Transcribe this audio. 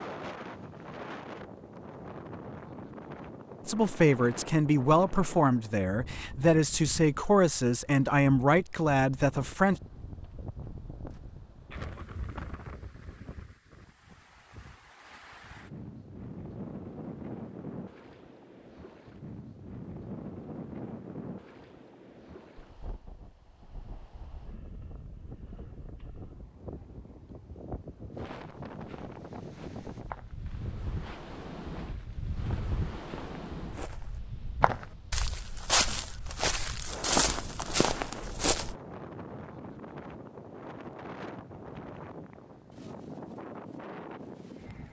Possible favorites can be well performed there, that is to say choruses, and I am right glad that the French